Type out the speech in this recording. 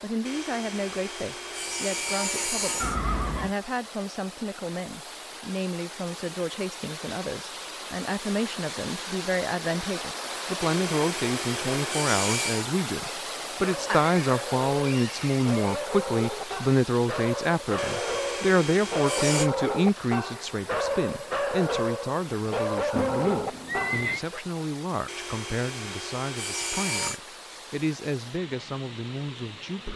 But in these I have no great faith, yet grant it probable, and have had from some pinnacle men, namely from Sir George Hastings and others, an affirmation of them to be very advantageous. The planet rotates in 24 hours as we do, but its tides are following its moon more quickly than it rotates after them. They are therefore tending to increase its rate of spin, and to retard the revolution of the moon. It is exceptionally large compared with the size of its primary. It is as big as some of the moons of Jupiter.